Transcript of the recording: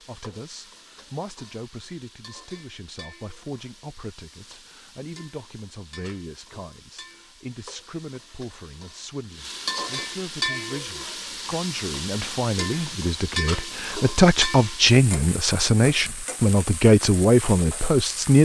After this, Master Joe proceeded to distinguish himself by forging opera tickets and even documents of various kinds, indiscriminate pilfering and swindling, interpreting vision, conjuring, and finally, it is declared, a touch of genuine assassination. When at the gates away from their posts near